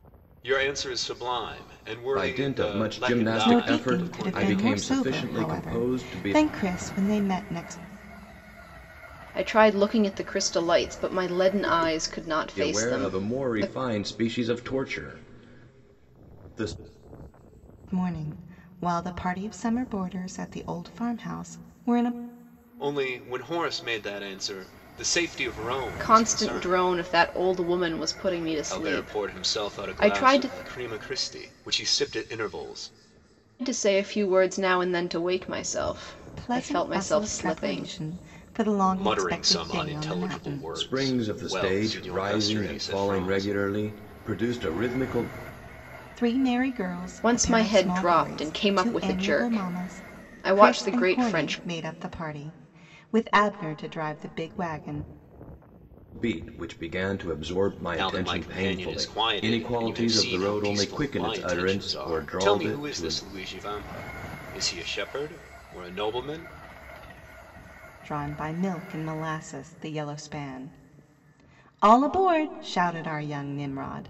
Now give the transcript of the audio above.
Your answer is sublime and worthy. By dint of much gymnastic effort, I became sufficiently composed to be... Thank Chris when they met next. I tried looking at the crystal lights, but my leaden eyes could not face them. Aware of a more refined species of torture. This morning, while the party of summer boarders at the old farmhouse were in a... Only when Horace made that answer, the safety of Rome. Constant drone if that old woman was putting me to sleep. Albert poured himself out a glass of Crema Christi, which he sipped at intervals. I tried to say a few words now and then to wake myself. I felt myself slipping. For the long muttering some unintelligible words. Springs of the stage, rising and falling regularly, produced a rhythmical... 3 merry girls. Once my head dropped and came up with a jerk. I watched the great French made up the party, with Abner to drive the big wagon. Beat which began to absorb my attention painfully. Inequalities of the road only quickened its utterance or drawled it. Tell me, who is this Luigi Vampa? Is he a shepherd or a nobleman? Drawn by Milk and Molasses, the yellow span. All aboard, shouted our young Nimrod.